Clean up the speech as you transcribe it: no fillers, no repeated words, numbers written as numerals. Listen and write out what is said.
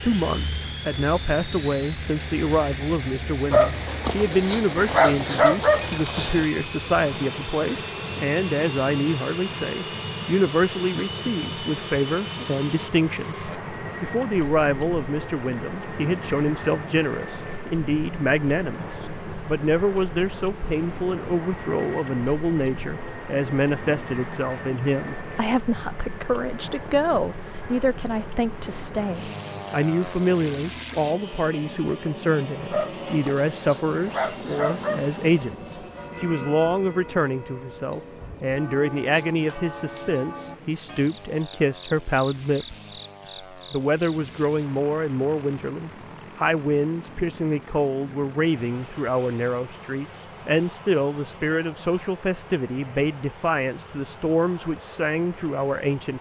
2 months had now passed away since the arrival of Mr. Wyndham. He had been universally introduced to the superior society of the place, and, as I need hardly say, universally received with favor and distinction. Before the arrival of Mr. Wyndham, he had shown himself generous, indeed magnanimous, but never was there so painful an overthrow of a noble nature as manifested itself in him. I have not the courage to go, neither can I think to stay. I knew familiarly all the parties who were concerned in it, either as sufferers or as agents. She was long of returning to herself, and during the agony of his suspense, he stooped and kissed her pallid lips. The weather was growing more and more winterly. High winds, piercingly cold, were raving through our narrow streets, and still the spirit of social festivity bade defiance to the storms which sang through our ancient